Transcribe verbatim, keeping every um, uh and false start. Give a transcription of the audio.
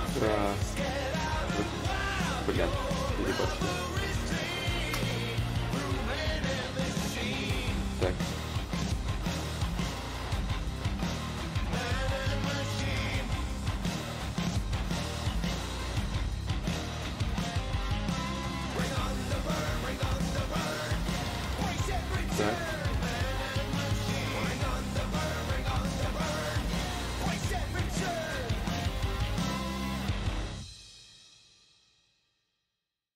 Раз. Блин, переборщил. Так. Так.